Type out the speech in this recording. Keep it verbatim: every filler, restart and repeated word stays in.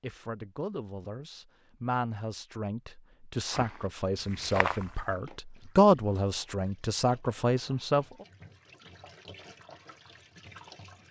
If for the good of others man has strength to sacrifice himself in part, God will have strength to sacrifice himself